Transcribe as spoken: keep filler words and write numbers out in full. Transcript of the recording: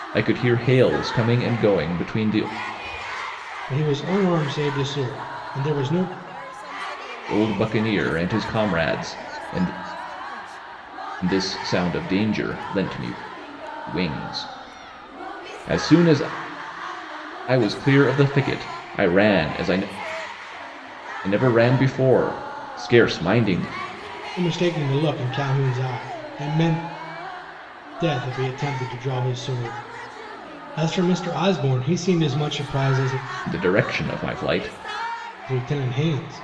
I could hear hails coming and going between the... But he was unarmed save his sword, and there was no... old buccaneer and his comrades, and this sound of danger lent me wings. As soon as I was clear of the thicket, I ran as I, I never ran before, scarce minding. Mistaking the look in Calhoun's eye, it meant death if he attempted to draw his sword. As for Mister Osborne, he seemed as much surprised as it... the direction of my flight. Lieutenant Haynes.